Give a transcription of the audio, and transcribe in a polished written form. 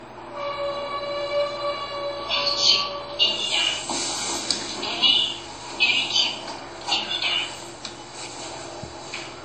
(no speech)